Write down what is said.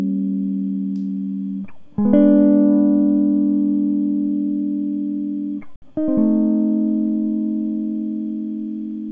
(no speech)